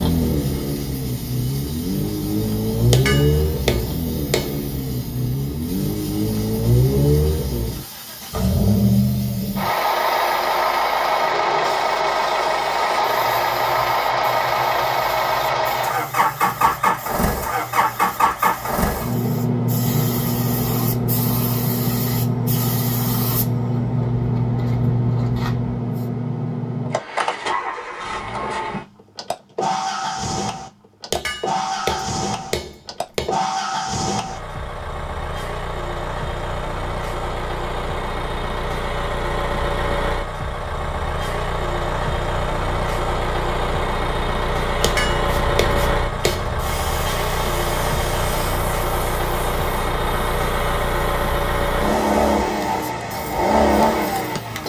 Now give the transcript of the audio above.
(no speech)